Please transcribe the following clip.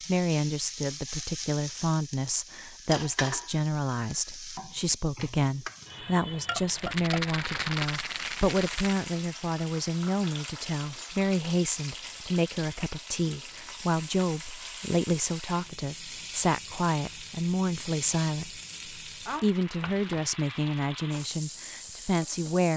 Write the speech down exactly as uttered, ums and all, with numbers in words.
Mary understood the particular fondness that was thus generalized. She spoke again. That was just what Mary wanted to know, but what apparently her father was in no mood to tell. Mary hastened to make her a cup of tea, while Job, lately so talkative, sat quiet and mournfully silent. Even to her dressmaking imagination, to fancy where